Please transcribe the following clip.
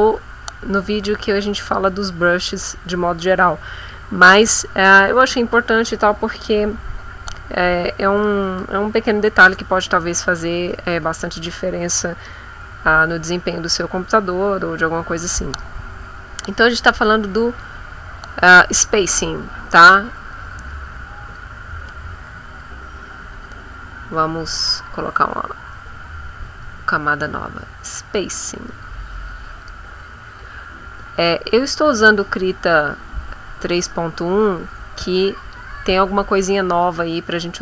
no vídeo que a gente fala dos brushes de modo geral. Mas eu achei importante e tal, porque é um pequeno detalhe que pode talvez fazer bastante diferença no desempenho do seu computador ou de alguma coisa assim. Então a gente está falando do spacing, tá? Vamos colocar uma camada nova, spacing. Eu estou usando o Krita 3.1, que tem alguma coisinha nova aí pra gente